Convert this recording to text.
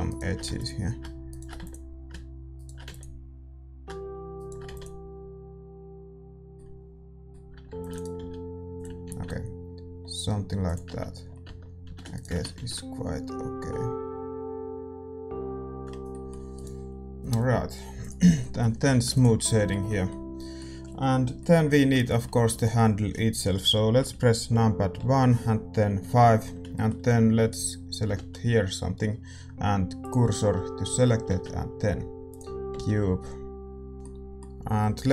some edges here. Okay, something like that. I guess it's quite okay. Alright, and then smooth shading here. And then we need, of course, the handle itself. So let's press numpad 1 and then 5, and then let's select here something and cursor to selected, and then cube. And